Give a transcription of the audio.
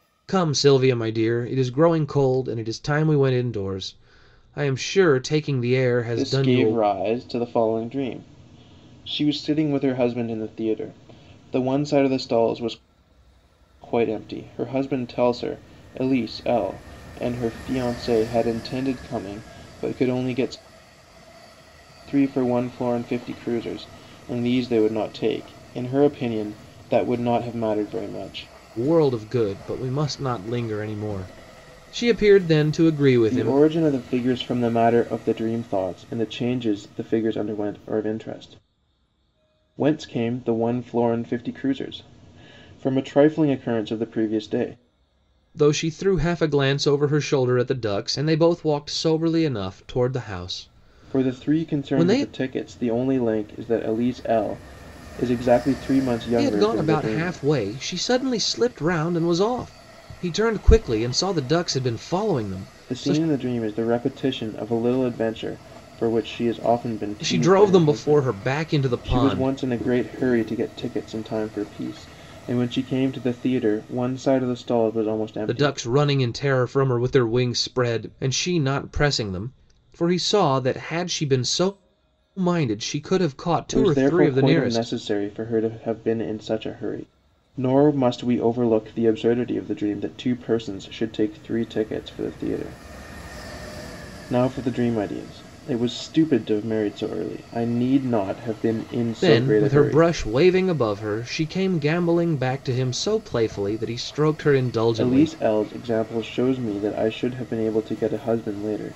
"Come, Sylvia, my dear, it is growing cold, and it is time we went indoors. I am sure taking the air has done you..." This gave rise to the following dream. She was sitting with her husband in the theatre. The one side of the stalls was quite empty. Her husband tells her Elise, Elle, and her fiancé had intended coming, but could only get 3 for 1 floor and 50 cruisers, and these they would not take. In her opinion, that would not have mattered very much. World of good, but we must not linger any more. She appeared then to agree with him. The origin of the figures from the matter of the dream thoughts, and the changes the figures underwent are of interest. Whence came the 1 floor and 50 cruisers? From a trifling occurrence of the previous day. Though she threw half a glance over her shoulder at the ducks, and they both walked soberly enough toward the house. For the 3 concerned with the tickets, the only link is that Elise L. is exactly 3 months younger than They had gone about halfway. She suddenly slipped round and was off. He turned quickly and saw the ducks had been following them. The scene in the dream is the repetition of a little adventure for which she has often been teased. She drove them before her back into the pond. She was once in a great hurry to get tickets in time for a piece, and when she came to the theatre, one side of the stalls was almost empty. The ducks running in terror from her with their wings spread, and she not pressing them, for he saw that had she been so minded she could have caught 2 or 3 of the nearest. It was therefore quite unnecessary for her to have been in such a hurry. Nor must we overlook the absurdity of the dream that 2 persons should take 3 tickets for the theatre. Now for the dream ideas. It was stupid to have married so early. I need not have been in so great a hurry. Then, with her brush waving above her, she came gambolling back to him so playfully that he stroked her indulgently. Elise L's example shows me that I should have been able to get a husband later.